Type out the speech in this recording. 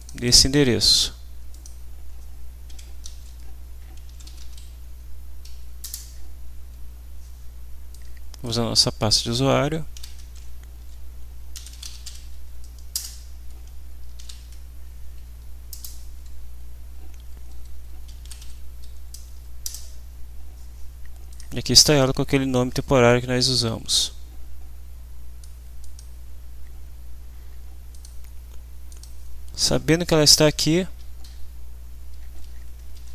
desse endereço. Vamos à nossa pasta de usuário. E aqui está ela com aquele nome temporário que nós usamos. Sabendo que ela está aqui,